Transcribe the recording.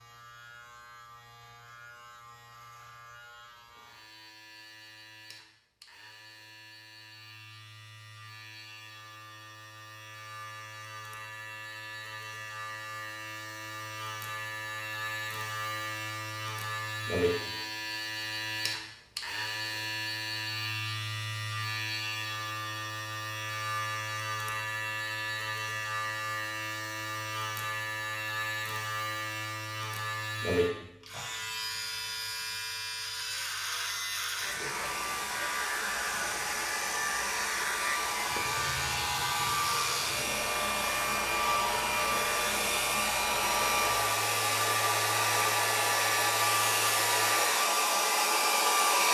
(no speech)